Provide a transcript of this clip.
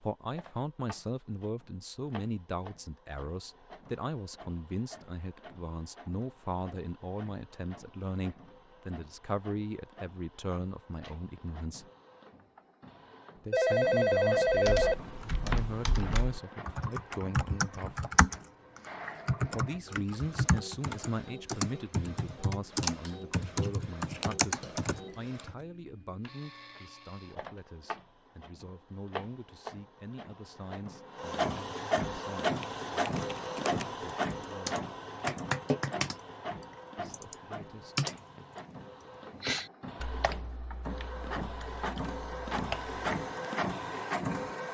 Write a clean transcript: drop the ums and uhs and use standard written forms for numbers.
for I found myself involved in so many doubts and errors that I was convinced I had advanced no farther in all my attempts at learning than the discovery at every turn of my own ignorance. They sent me downstairs. I heard the noise of a pipe going on above. For these reasons, as soon as my age permitted me to pass from under the control of my instructors, I entirely abandoned the study of letters, and resolved no longer to seek any other science than List of latest.